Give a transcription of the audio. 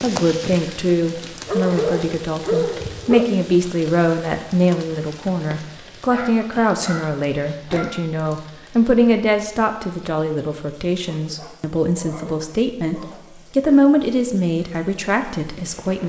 A good thing, too, murmured Bertie Godolphin, making a beastly row in that naily little corner, collecting a crowd sooner or later, don't you know, and putting a dead stop to the jolly little flirtations. Insensible statement, yet the moment it is made I retract it as quite